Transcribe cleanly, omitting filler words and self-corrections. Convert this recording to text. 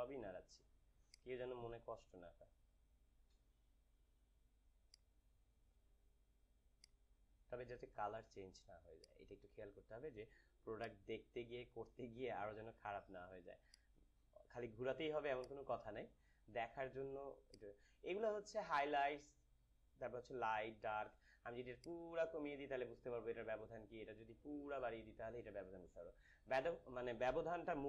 সবই নাড়াচ্ছি, কেউ যেন মনে কষ্ট না পায়। তবে যাতে কালার চেঞ্জ না হয়ে যায় এটা একটু খেয়াল করতে হবে, যে প্রোডাক্ট দেখতে গিয়ে করতে গিয়ে আরও যেন খারাপ না হয়ে যায়। খালি ঘোরাতেই হবে এমন কোনো কথা নেই, দেখার জন্য। এগুলো হচ্ছে হাইলাইটস, তারপর হচ্ছে লাইট ডার্ক। আমি যদি পুরা কমিয়ে দিই তাহলে বুঝতে পারবো এটার ব্যবধান কি, এটা যদি পুরা বাড়িয়ে দিই তাহলে এটা ব্যবধান বুঝতে পারবো। মানে ব্যবধানটা